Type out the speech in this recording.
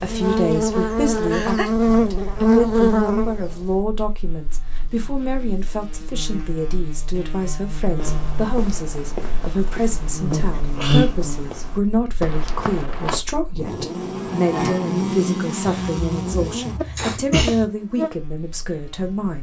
A few days were busily occupied amid the number of law documents before Marian felt sufficiently at ease to advise her friends, the Holmeses, of her presence in town. Her purposes were not very clear or strong yet. Mental and physical suffering and exhaustion had temporarily weakened and obscured her mind.